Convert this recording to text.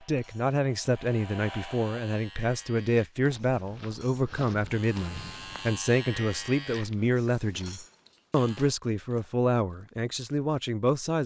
Dick, not having slept any the night before and having passed through a day of fierce battle, was overcome after midnight, and sank into a sleep that was mere lethargy. On briskly for a full hour, anxiously watching both sides